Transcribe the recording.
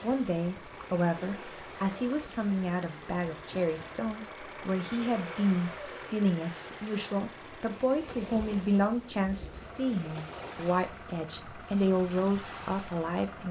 One day, however, as he was coming out of a bag of cherry stones, where he had been stealing as usual, the boy to whom it belonged chanced to see him, the white edge, and they all rose up alive and